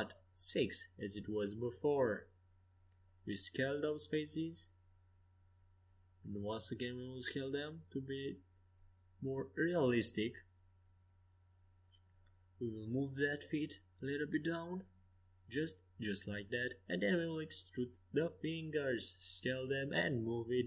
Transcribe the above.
not 6 as it was before. We scale those faces, and once again we will scale them to be more realistic. We will move that feet a little bit down, just like that, and then we will extrude the fingers, scale them and move it